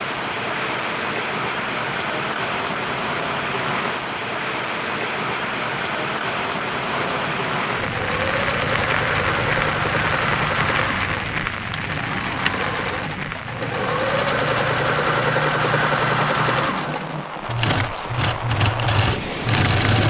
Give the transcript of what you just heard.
(no speech)